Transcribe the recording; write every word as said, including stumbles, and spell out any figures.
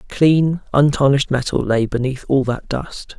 Clean, untarnished metal lay beneath all that dust.